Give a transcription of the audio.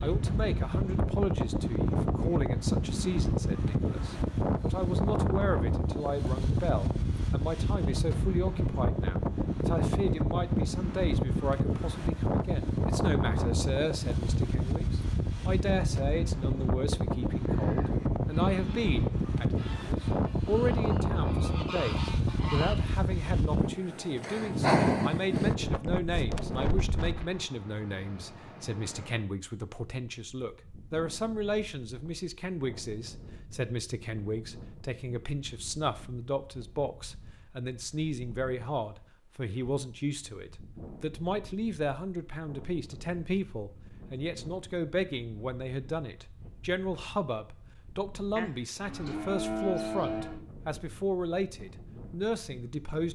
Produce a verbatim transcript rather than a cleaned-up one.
"I ought to make a hundred apologies to you for calling at such a season," said Nicholas, "but I was not aware of it until I had rung the bell, and my time is so fully occupied now that I feared it might be some days before I could possibly come again." "It's no matter, sir," said Mister Kenwigs. "I dare say it's none the worse for keeping cold, and I have been," added Nicholas, "already in town for some days, without having had an opportunity of doing so." "I made mention of no names, and I wish to make mention of no names," said Mister Kenwigs with a portentous look. "There are some relations of Missus Kenwigs's," said Mister Kenwigs, taking a pinch of snuff from the doctor's box, and then sneezing very hard, for he wasn't used to it, "that might leave their hundred pound apiece to ten people, and yet not go begging when they had done it. General hubbub. Doctor Lumbey sat in the first floor front, as before related, nursing the deposed